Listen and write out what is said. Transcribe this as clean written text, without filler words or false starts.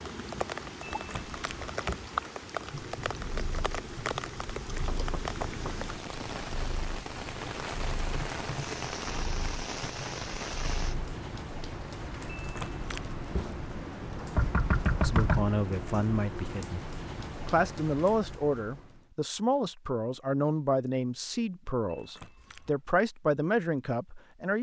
Corner where fun might be hidden. Classed in the lowest order, the smallest pearls are known by the name seed pearls. They're priced by the measuring cup and are